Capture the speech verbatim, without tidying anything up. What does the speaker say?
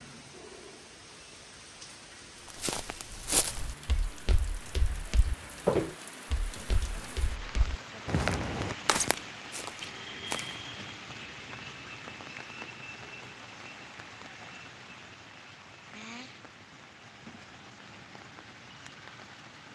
(no speech)